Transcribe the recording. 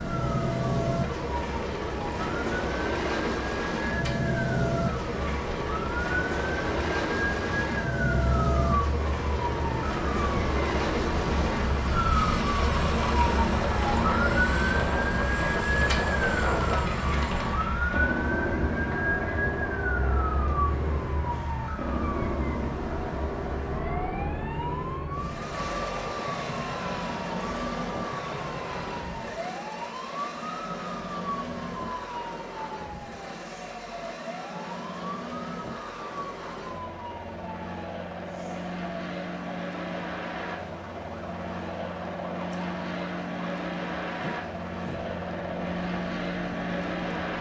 (no speech)